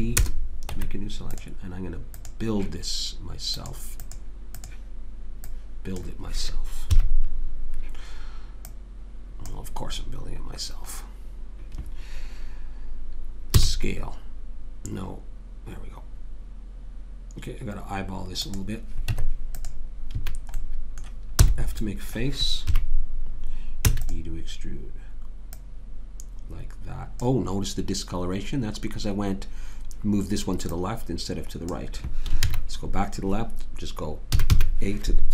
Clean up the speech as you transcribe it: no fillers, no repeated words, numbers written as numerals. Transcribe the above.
to make a new selection, and I'm going to build this myself. Build it myself. Well, of course I'm building it myself. Scale. No. There we go. Okay, I got to eyeball this a little bit. F to make a face. E to extrude. Like that. Oh, notice the discoloration. That's because I went move this one to the left instead of to the right. Let's go back to the left. Just go A to